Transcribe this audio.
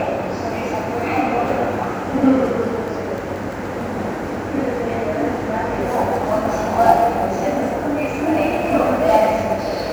(no speech)